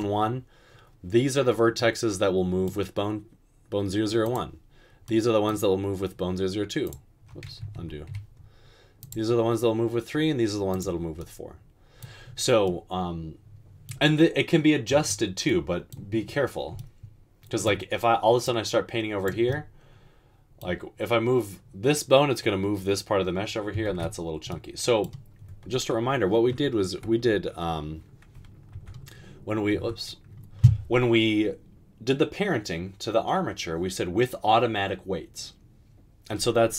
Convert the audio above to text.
1. These are the vertexes that will move with bone 001. These are the ones that will move with bone 002. Whoops, undo. These are the ones that will move with 3, and these are the ones that will move with 4. So, it can be adjusted too, but be careful. Because like if all of a sudden I start painting over here, like if I move this bone, it's going to move this part of the mesh over here, and that's a little chunky. So just a reminder, what we did was when we did the parenting to the armature, we said with automatic weights. And so that's